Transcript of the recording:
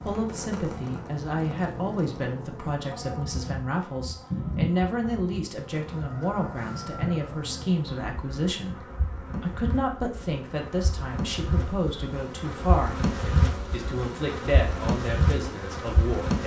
full of sympathy as I had always been with the projects of Mrs. Van Raffles, and never in the least objecting on moral grounds to any of her schemes of acquisition, I could not but think that this time she proposed to go too far. "Is to inflict death on their prisoners of war